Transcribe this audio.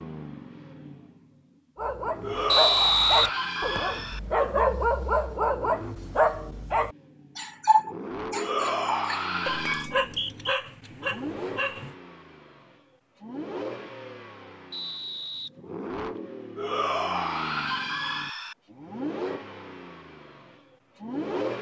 (no speech)